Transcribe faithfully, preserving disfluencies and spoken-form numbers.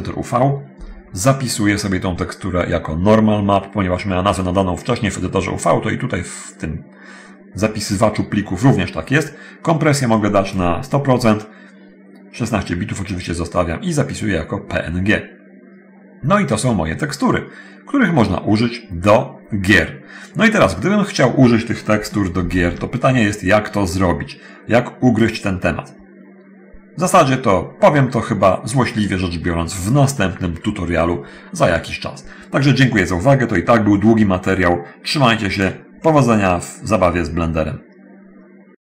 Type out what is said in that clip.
U V. Zapisuję sobie tą teksturę jako normal map, ponieważ miała nazwę nadaną wcześniej w edytorze U V, to i tutaj w tym zapisywaczu plików również tak jest. Kompresję mogę dać na sto procent. szesnaście bitów oczywiście zostawiam i zapisuję jako P N G. No i to są moje tekstury, których można użyć do gier. No i teraz, gdybym chciał użyć tych tekstur do gier, to pytanie jest, jak to zrobić? Jak ugryźć ten temat? W zasadzie to powiem to chyba złośliwie rzecz biorąc w następnym tutorialu za jakiś czas. Także dziękuję za uwagę, to i tak był długi materiał. Trzymajcie się, powodzenia w zabawie z Blenderem.